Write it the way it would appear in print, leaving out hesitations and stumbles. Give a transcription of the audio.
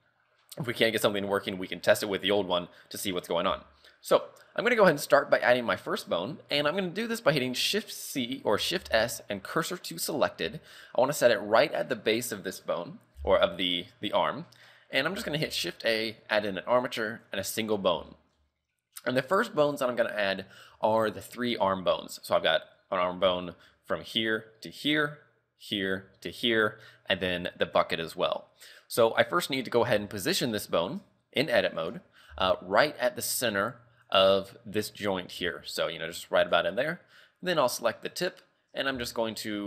If we can't get something working, we can test it with the old one to see what's going on. So I'm going to go ahead and start by adding my first bone, and I'm going to do this by hitting Shift-C or Shift-S and cursor to selected. I want to set it right at the base of this bone, or of the arm, and I'm just going to hit Shift-A, add in an armature, and a single bone. And the first bones that I'm going to add are the 3 arm bones. So I've got an arm bone from here to here, here to here, and then the bucket as well. So I first need to go ahead and position this bone in edit mode right at the center of this joint here. So, just right about in there. Then I'll select the tip, and I'm just going to